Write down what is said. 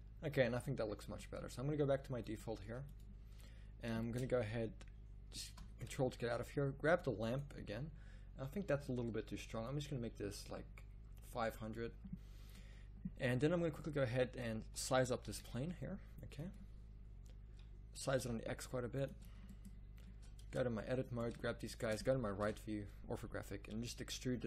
Okay, and I think that looks much better. So I'm going to go back to my default here. And I'm going to go ahead, just Control to get out of here, grab the lamp again. I think that's a little bit too strong. I'm just going to make this like 500. And then I'm going to quickly go ahead and size up this plane here. Okay. Size it on the X quite a bit. Go to my edit mode, grab these guys, go to my right view, orthographic, and just extrude